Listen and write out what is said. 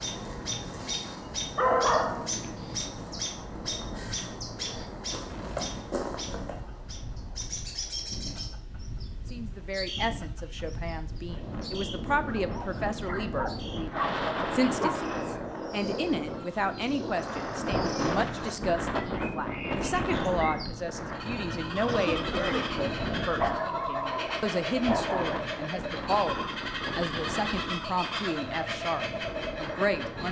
Very essence of Chopin's being. It was the property of Professor Lieber since deceased, and in it, without any question, stands the much-discussed E flat. The second Ballade possesses beauties in no way inferior to the first. It was a hidden story and has the quality, as the second impromptu in F sharp, of great